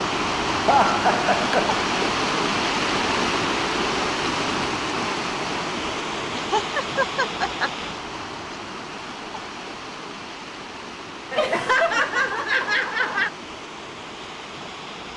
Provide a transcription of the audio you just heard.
(no speech)